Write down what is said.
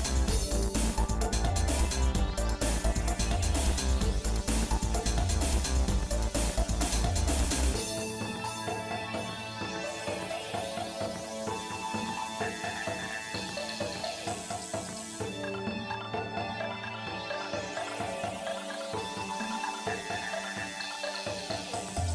(no speech)